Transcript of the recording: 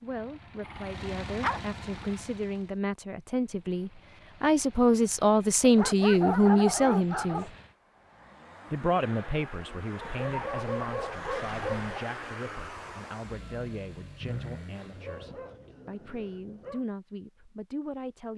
"Well," replied the other, after considering the matter attentively, "I suppose it's all the same to you whom you sell him to." He brought him the papers where he was painted as a monster beside whom Jack the Ripper and Albert Delier were gentle amateurs. "I pray you, do not weep, but do what I tell you.